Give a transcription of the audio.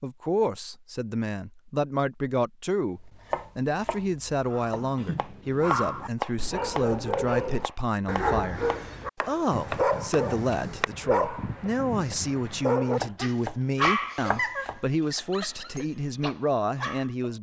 "Of course," said the man, "that might be got too." And after he had sat a while longer, he rose up and threw 6 loads of dry pitch pine on the fire. "Oh!" said the lad to the Troll, "now I see what you mean to do with me." But he was forced to eat his meat raw, and he was